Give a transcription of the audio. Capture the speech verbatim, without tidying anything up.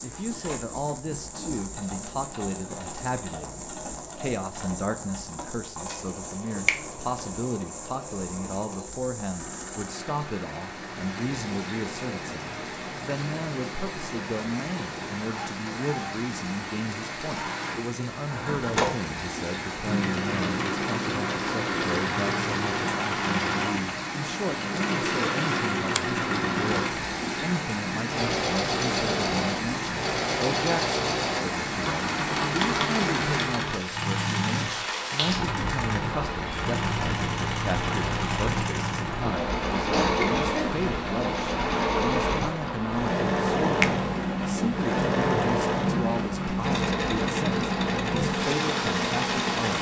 If you say that all this too can be calculated and tabulated, chaos and darkness and curses, so that the mere possibility of calculating it all beforehand would stop it all, and reason would reassert itself, then man would purposely go mad in order to be rid of reason and gain his point. It was an unheard-of thing, he said, declaring the man, his confidential secretary, without so much as offering to leave. In short, when you say anything about the history of the world, anything that might influence any sort of imagination. Oh, Jackson, said the Chevalier, will you kindly take my place for a few minutes? Master's becoming accustomed to deputizing for the cashier's for such spaces of time, he said. The most fatal rubbish, the most uneconomical absurdity, simply to introduce into all this power, be it sentenced, this fatal, fantastic element.